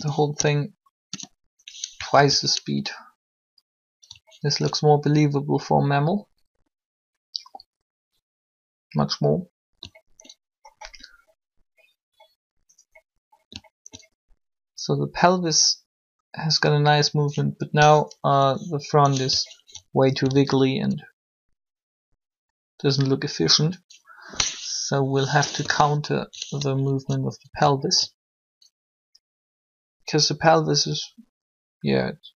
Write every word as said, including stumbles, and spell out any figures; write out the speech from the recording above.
the whole thing twice the speed. This looks more believable for mammal. Much more. So the pelvis has got a nice movement, but now uh, the front is way too wiggly and doesn't look efficient. So we'll have to counter the movement of the pelvis, because the pelvis is, yeah,